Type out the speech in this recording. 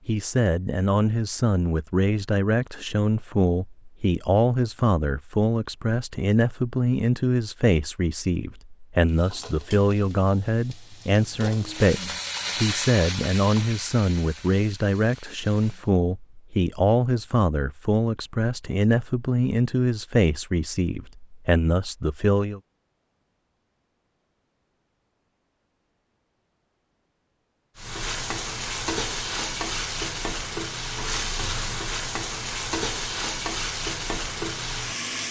He said, and on his Son with rays direct shone full, he all his Father full expressed ineffably into his face received, and thus the filial Godhead answering spake. He said, and on his Son with rays direct shone full, he all his Father full expressed ineffably into his face received, and thus the filial